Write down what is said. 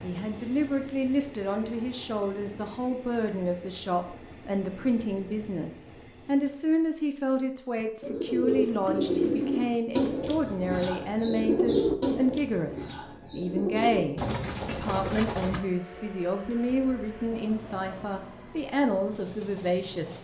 He had deliberately lifted onto his shoulders the whole burden of the shop and the printing business, and as soon as he felt its weight securely lodged, he became extraordinarily animated and vigorous, even gay. Department on whose physiognomy were written in cipher the annals of the vivacious